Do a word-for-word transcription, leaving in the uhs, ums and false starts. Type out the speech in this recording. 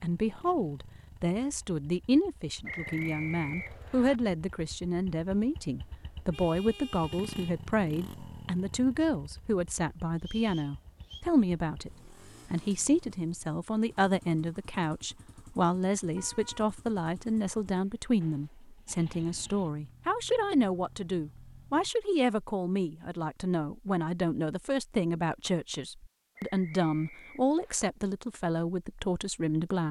and behold, there stood the inefficient-looking young man who had led the Christian Endeavour meeting, the boy with the goggles who had prayed, and the two girls who had sat by the piano. "Tell me about it." And he seated himself on the other end of the couch, while Leslie switched off the light and nestled down between them, scenting a story. "How should I know what to do? Why should he ever call me, I'd like to know, when I don't know the first thing about churches?" And dumb, all except the little fellow with the tortoise-rimmed glass.